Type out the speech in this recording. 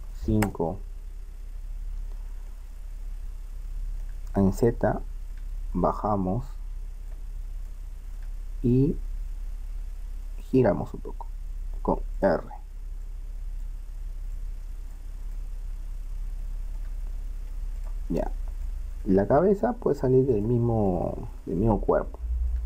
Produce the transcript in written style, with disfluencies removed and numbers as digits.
5 en Z, bajamos y giramos un poco con R. Ya, la cabeza puede salir del mismo cuerpo.